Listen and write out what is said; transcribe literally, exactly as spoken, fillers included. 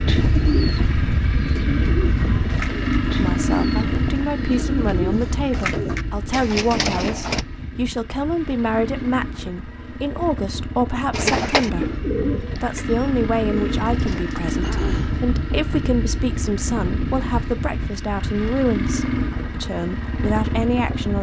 Myself, I'm putting my piece of money on the table. I'll tell you what, Alice. You shall come and be married at Matching in August or perhaps September. That's the only way in which I can be present, and if we can bespeak some sun, we'll have the breakfast out in the ruins. Turn without any action on